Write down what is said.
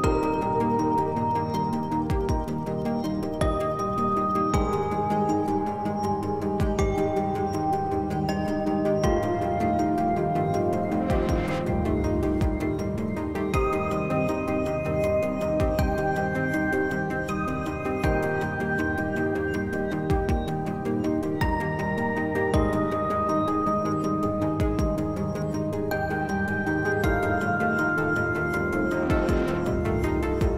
(no speech)